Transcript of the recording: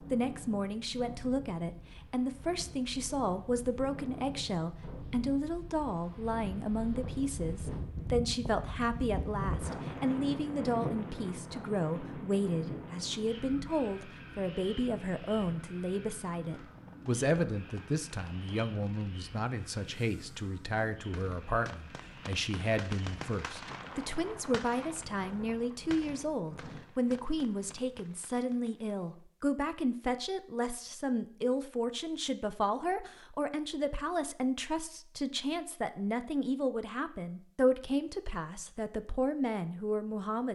The next morning she went to look at it, and the first thing she saw was the broken eggshell and a little doll lying among the pieces. Then she felt happy at last, and leaving the doll in peace to grow, waited, as she had been told, for a baby of her own to lay beside it. It was evident that this time the young woman was not in such haste to retire to her apartment as she had been first. The twins were by this time nearly 2 years old, when the queen was taken suddenly ill. Go back and fetch it, lest some ill fortune should befall her, or enter the palace and trust to chance that nothing evil would happen. So it came to pass that the poor men who were Muhammad's